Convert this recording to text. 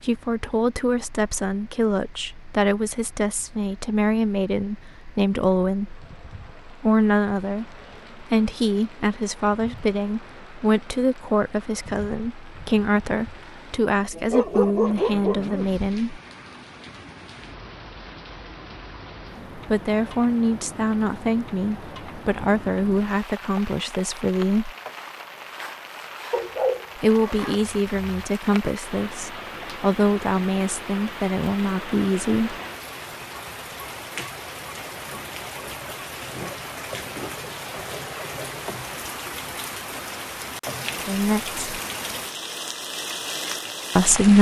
She foretold to her stepson, Kilhuch, that it was his destiny to marry a maiden named Olwen, or none other, and he, at his father's bidding, went to the court of his cousin, King Arthur, to ask as a boon the hand of the maiden. But therefore needst thou not thank me, but Arthur who hath accomplished this for thee. It will be easy for me to compass this, although thou mayest think that it will not be easy. And next.